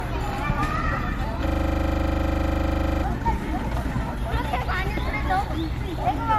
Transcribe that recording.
(no speech)